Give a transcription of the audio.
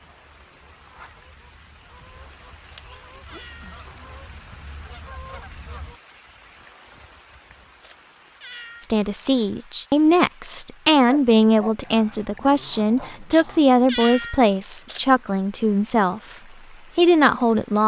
Stand a siege came next, and being able to answer the question, took the other boy's place, chuckling to himself. He did not hold it long.